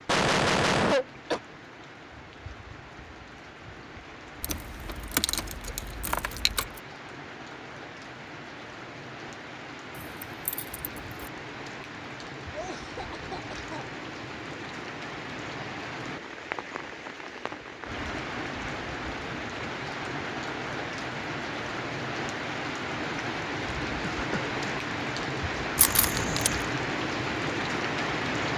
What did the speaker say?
(no speech)